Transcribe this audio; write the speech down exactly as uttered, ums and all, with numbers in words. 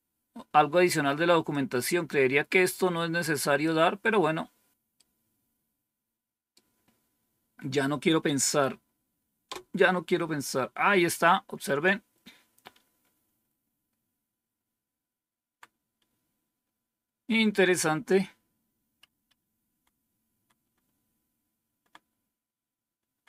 algo adicional de la documentación. Creería que esto no es necesario dar, pero bueno, ya no quiero pensar. Ya no quiero pensar. Ahí está, observen. Interesante.